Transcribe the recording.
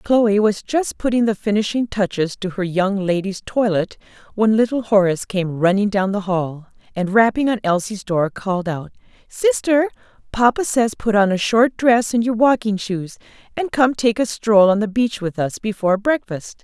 Chloe was just putting the finishing touches to her young lady's toilet when little Horace came running down the hall and, rapping on Elsie's door, called out, "Sister, Papa says put on a short dress and your walking shoes and come take a stroll on the beach with us before breakfast."